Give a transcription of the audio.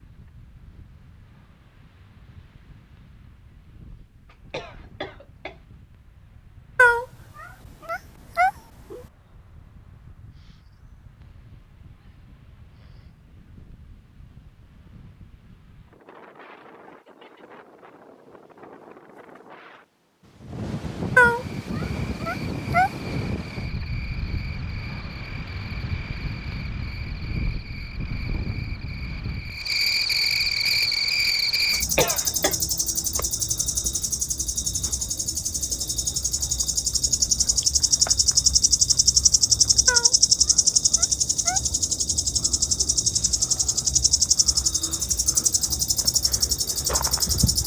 (no speech)